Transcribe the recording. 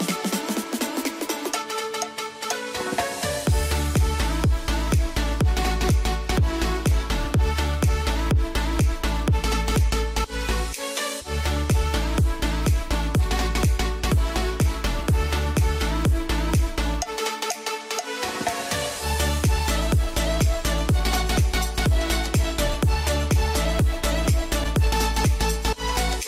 (no speech)